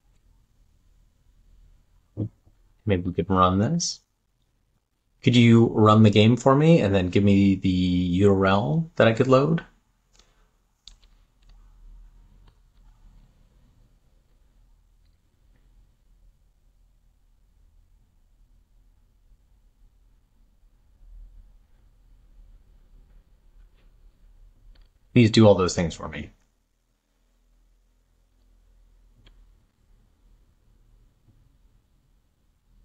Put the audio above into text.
Maybe we could run this. Could you run the game for me and then give me the URL that I could load? Please do all those things for me.